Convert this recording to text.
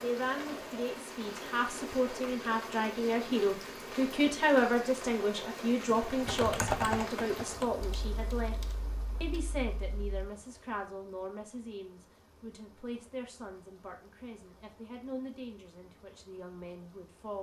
They ran with great speed, half supporting and half dragging our hero, who could, however, distinguish a few dropping shots fired about the spot which he had left. It may be said that neither Mrs. Cradle nor Mrs. Ames would have placed their sons in Burton Crescent if they had known the dangers into which the young men would fall.